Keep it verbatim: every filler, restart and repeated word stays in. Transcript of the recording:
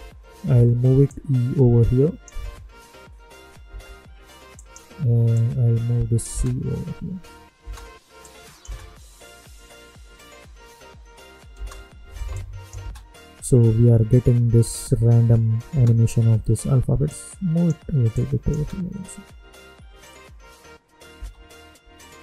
I'll move it E over here, and I'll move this C over here. So we are getting this random animation of this alphabets. Move it a little bit over here also.